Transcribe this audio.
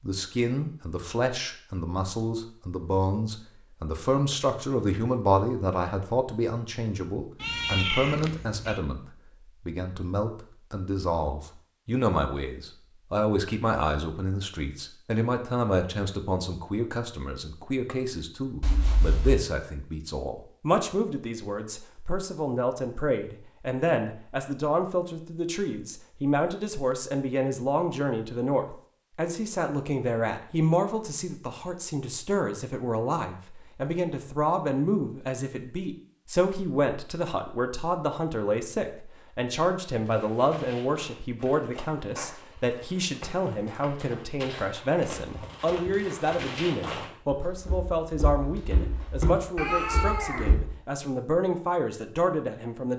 The skin and the flesh and the muscles and the bones and the firm structure of the human body that I had thought to be unchangeable and permanent as adamant began to melt and dissolve. You know my ways. I always keep my eyes open in the streets, and in my time I have chanced upon some queer customers and queer cases too, but this I think beats all." Much moved at these words, Perceval knelt and prayed, and then, as the dawn filtered through the trees, he mounted his horse and began his long journey to the north. As he sat looking thereat, he marvelled to see that the heart seemed to stir as if it were alive, and began to throb and move as if it beat. So he went to the hut where Tod the hunter lay sick, and charged him by the love and worship he bore to the countess, that he should tell him how he could obtain fresh venison, unwearied as that of a demon, while Perceval felt his arm weaken, as much from the great strokes he gave, as from the burning fires that darted at him from the